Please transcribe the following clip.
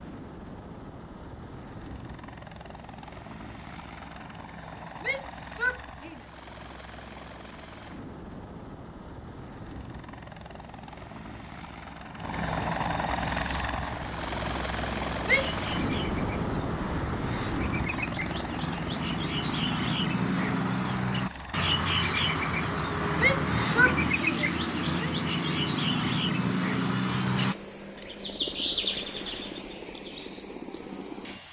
(no speech)